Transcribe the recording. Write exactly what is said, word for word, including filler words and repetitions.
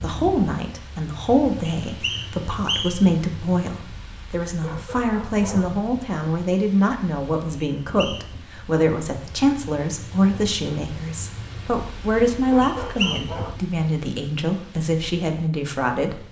The whole night and the whole day the pot was made to boil. There was not a fireplace in the whole town where they did not know what was being cooked, whether it was at the Chancellor's or at the shoemaker's. "But where does my laugh come in?" demanded the Angel, as if she had been defrauded.